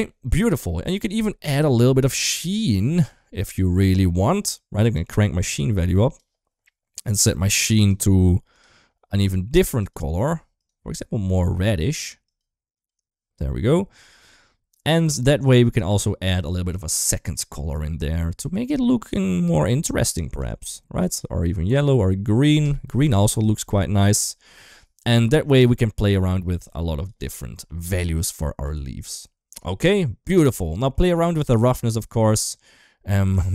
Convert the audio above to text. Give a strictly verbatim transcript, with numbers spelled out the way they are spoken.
Beautiful. And you can even add a little bit of sheen if you really want, right? I'm going to crank my sheen value up and set my sheen to an even different color. For example, more reddish. There we go. And that way we can also add a little bit of a second color in there to make it look more interesting perhaps, right? Or even yellow or green. Green also looks quite nice. And that way we can play around with a lot of different values for our leaves. Okay, beautiful. Now play around with the roughness, of course. Um,